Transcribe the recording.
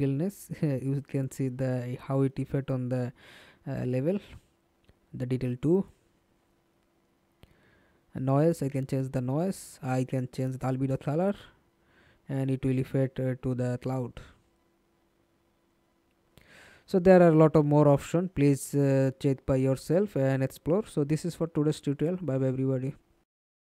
illness. You can see the how it affect on the level, the detail 2. Noise, I can change the noise, I can change the albedo color, and it will affect to the cloud. So there are a lot of more options. Please check by yourself and explore. So this is for today's tutorial. Bye bye everybody.